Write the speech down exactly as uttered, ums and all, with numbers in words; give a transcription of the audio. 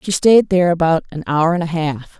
She stayed there about an hour and a half.